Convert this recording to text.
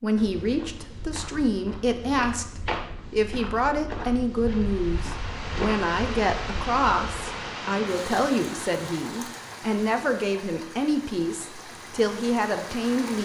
When he reached the stream, it asked if he brought it any good news. "When I get across, I will tell you," said he, and never gave him any peace till he had obtained leave.